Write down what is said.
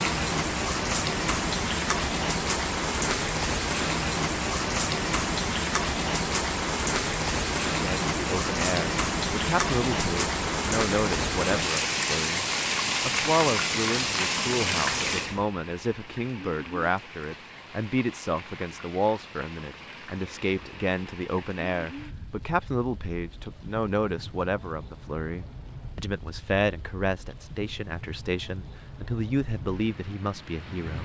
Again in the open air, with Captain Littlefield took no notice whatever of the scene. A swallow flew into the school house at this moment as if a kingbird were after it, and beat itself against the walls for a minute, and escaped again to the open air; but Captain Littlepage took no notice whatever of the flurry. The regiment was fed and caressed at station after station, until the youth had believed that he must be a hero.